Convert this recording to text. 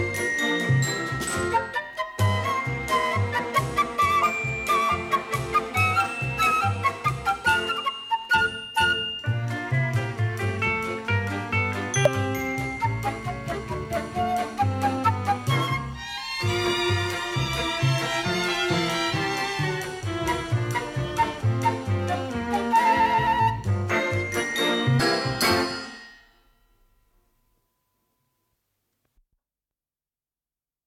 (no speech)